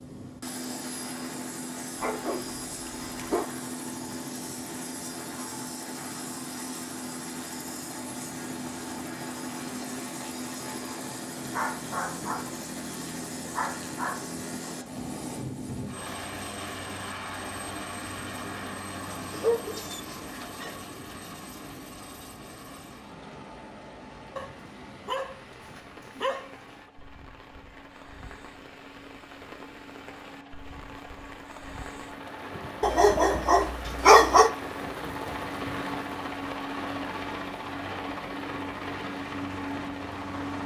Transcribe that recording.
(no speech)